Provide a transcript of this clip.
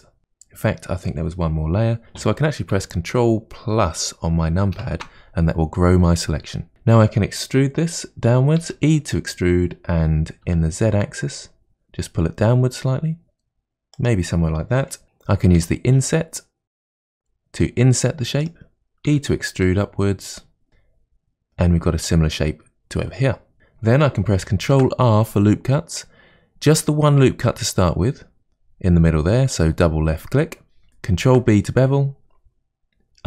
In fact, I think there was one more layer. So I can actually press Ctrl+ on my numpad and that will grow my selection. Now I can extrude this downwards, E to extrude, and in the Z axis, just pull it downwards slightly, maybe somewhere like that. I can use the inset to inset the shape, E to extrude upwards, and we've got a similar shape to over here. Then I can press Ctrl+R for loop cuts, just the one loop cut to start with, in the middle there, so double left click, Ctrl+B to bevel,